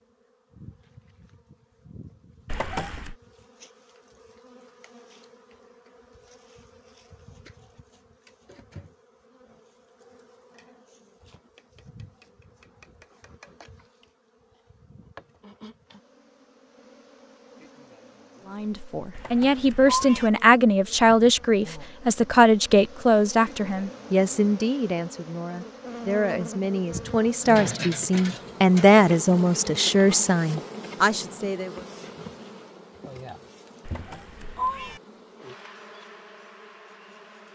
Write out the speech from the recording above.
And yet he burst into an agony of childish grief as the cottage gate closed after him. Yes, indeed, answered Nora. There are as many as 20 stars to be seen, and that is almost a sure sign. I should say they were...